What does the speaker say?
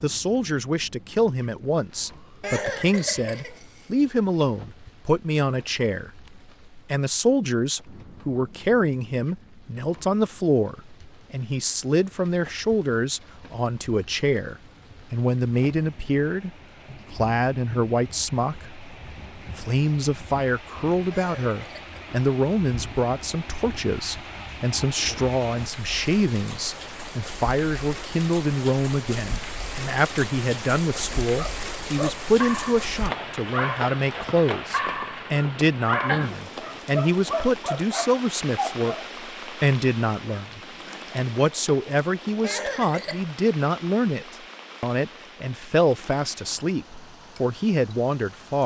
The soldiers wished to kill him at once, but the king said, "Leave him alone, put me on a chair." And the soldiers who were carrying him knelt on the floor, and he slid from their shoulders onto a chair. And when the maiden appeared, clad in her white smock, flames of fire curled about her, and the Romans brought some torches, and some straw, and some shavings, and fires were kindled in Rome again. And after he had done with school, he was put into a shop to learn how to make clothes, and did not learn. And he was put to do silversmith's work, and did not learn. And whatsoever he was taught, he did not learn it, and fell fast asleep, for he had wandered far.